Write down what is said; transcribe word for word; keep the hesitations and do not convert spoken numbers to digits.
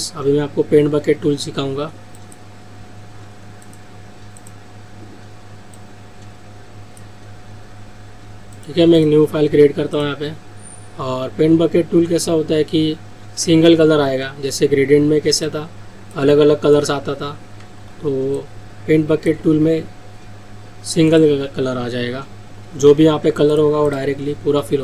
अभी मैं आपको पेंट बकेट टूल सिखाऊंगा। ठीक है, मैं एक न्यू फाइल क्रिएट करता हूँ यहाँ पे। और पेंट बकेट टूल कैसा होता है कि सिंगल कलर आएगा, जैसे ग्रेडियंट में कैसे था अलग अलग कलर्स आता था, तो पेंट बकेट टूल में सिंगल कलर आ जाएगा। जो भी यहाँ पे कलर होगा वो डायरेक्टली पूरा फिल